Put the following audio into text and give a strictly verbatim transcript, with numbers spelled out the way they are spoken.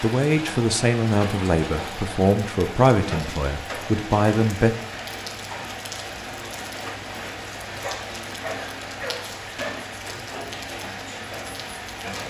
The wage for the same amount of labour performed for a private employer would buy them better.